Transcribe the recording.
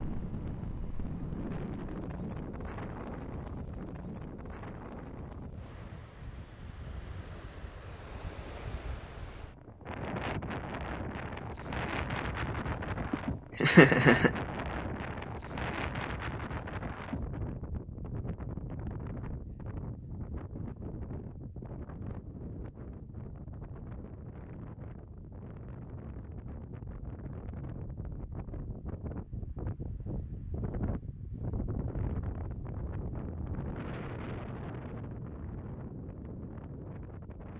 (no speech)